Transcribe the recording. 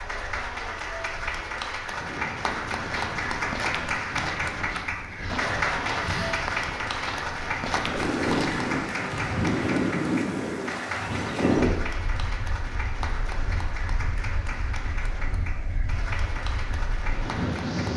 (no speech)